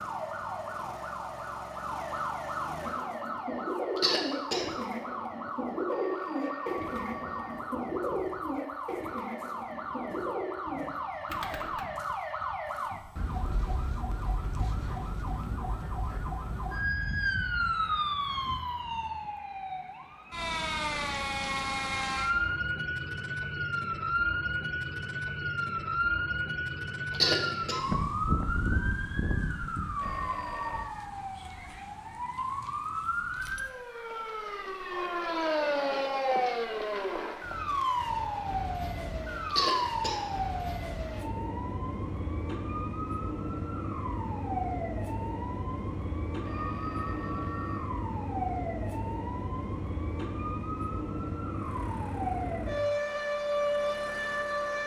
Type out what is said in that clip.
(no speech)